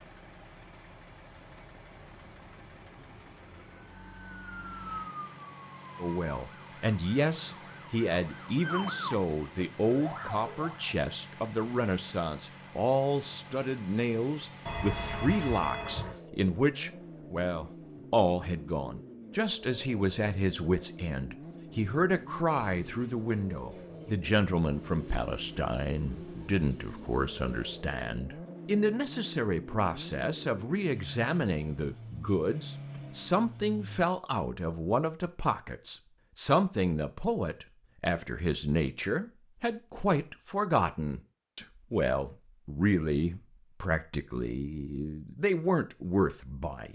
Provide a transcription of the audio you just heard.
Well, and yes, he had even sewed the old copper chest of the Renaissance, all studded nails with 3 locks, in which, well, all had gone. Just as he was at his wit's end, he heard a cry through the window. The gentleman from Palestine didn't, of course, understand. In the necessary process of re-examining the goods, something fell out of one of the pockets, something the poet, after his nature, had quite forgotten. Well, really, practically, they weren't worth buying.